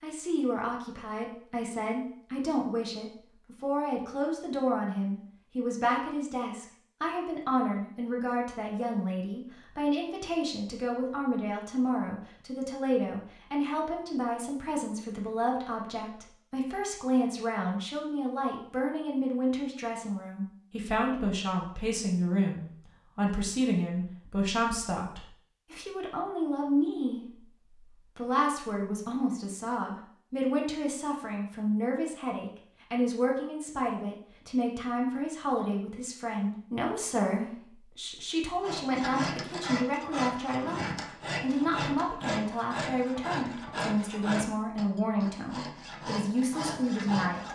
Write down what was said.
"I see you are occupied," I said. "I don't wish it." Before I had closed the door on him, he was back at his desk. "I have been honored, in regard to that young lady, by an invitation to go with Armadale tomorrow to the Toledo and help him to buy some presents for the beloved object." My first glance round showed me a light burning in Midwinter's dressing room. He found Beauchamp pacing the room. On perceiving him, Beauchamp stopped. "If you would only love me." The last word was almost a sob. Midwinter is suffering from nervous headache and is working in spite of it to make time for his holiday with his friend. "No, sir. She told me she went down to the kitchen directly after I left, and did not come up again until after I returned," said Mr. Dinsmore in a warning tone. "It is useless for you to deny it.